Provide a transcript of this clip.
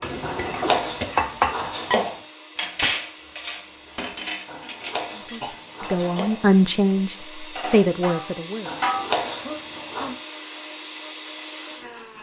Go on unchanged. Save it word for the word.